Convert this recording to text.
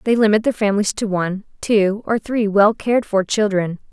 They limit their families to 1, 2, or 3 well-cared-for children.